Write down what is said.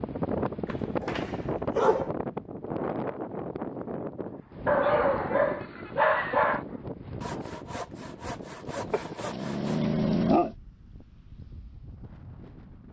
Oh.